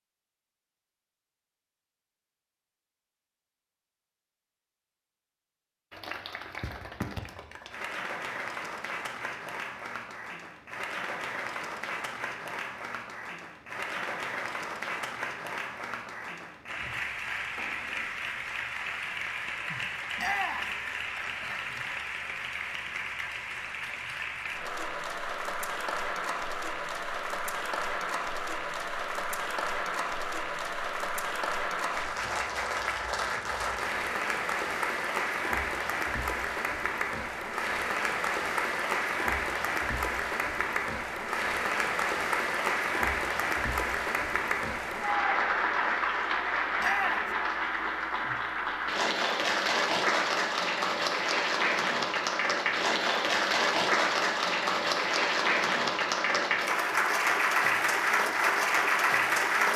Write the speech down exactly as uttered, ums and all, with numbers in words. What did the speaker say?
(no speech)